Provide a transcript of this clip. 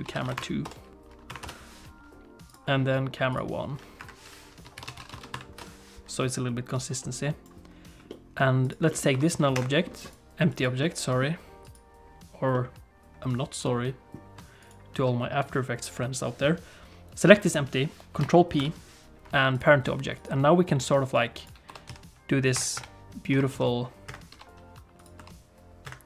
camera 2. And then camera 1. So it's a little bit consistency. And let's take this null object, empty object, sorry. Or I'm not sorry to all my After Effects friends out there. Select this empty, Control P, and parent to object. And now we can sort of like do this beautiful